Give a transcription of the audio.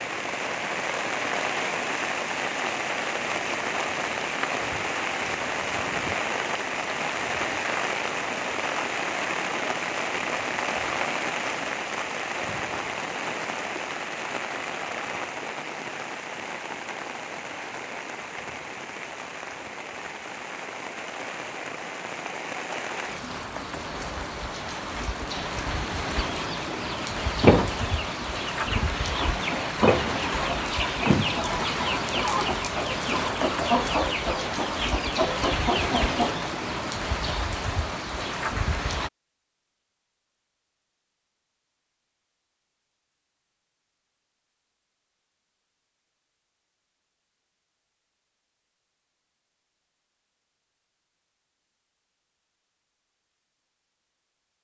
(no speech)